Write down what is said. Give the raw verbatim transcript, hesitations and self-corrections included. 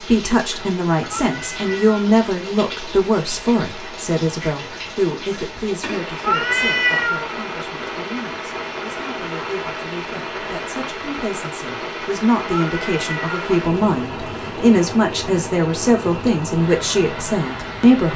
Be touched in the right sense, and you'll never look the worse for it," said Isabel, who, if it pleased her to hear it said that her accomplishment in news, was happily able to reflect that such complacency was not the indication of a feeble mind, inasmuch as there were several things in which she excelled in the neighbourhood.